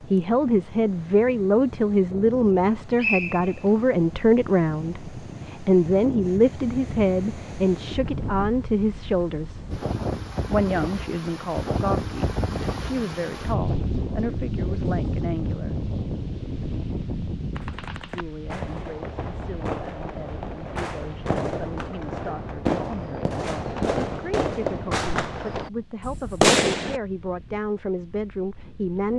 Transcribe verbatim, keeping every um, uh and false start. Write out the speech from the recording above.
He held his head very low till his little master had got it over and turned it round. And then he lifted his head and shook it on to his shoulders. When young, she has been called a softie. She was very tall, and her figure was lank and angular. Julia and Grace and Sylvia and Eddie and Theodosia and Clementina Stockard were all married. With great difficulty, but with the help of a bucket of hair he brought down from his bedroom, he managed